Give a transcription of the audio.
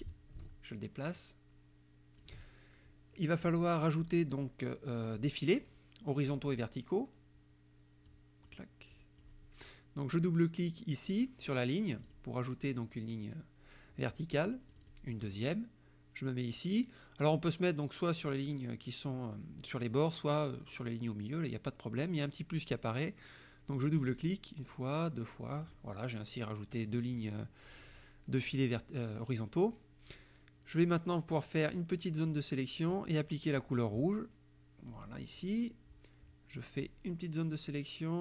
Je le déplace. Il va falloir ajouter donc des filets horizontaux et verticaux. Clac. Donc je double-clique ici sur la ligne pour ajouter donc une ligne verticale, une deuxième. Je me mets ici. Alors on peut se mettre donc soit sur les lignes qui sont sur les bords, soit sur les lignes au milieu. Là, il n'y a pas de problème. Il y a un petit plus qui apparaît. Donc je double-clique une fois, deux fois. Voilà, j'ai ainsi rajouté deux lignes de filets horizontaux. Je vais maintenant pouvoir faire une petite zone de sélection et appliquer la couleur rouge. Voilà, ici. Je fais une petite zone de sélection.